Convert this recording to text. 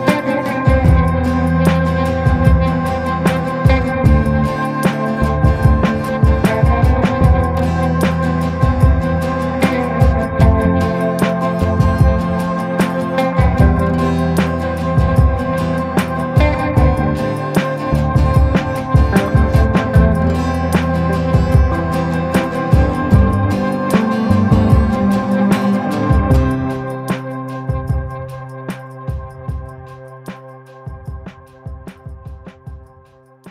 (no speech)